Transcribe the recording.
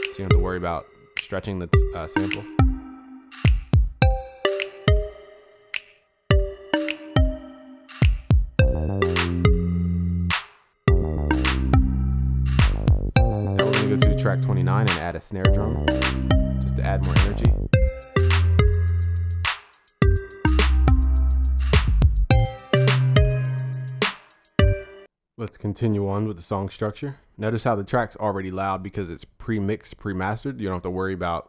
So you don't have to worry about stretching the sample. Now we're going to go to track 29 and add a snare drum just to add more energy. Let's continue on with the song structure. Notice how the track's already loud because it's pre-mixed, pre-mastered. You don't have to worry about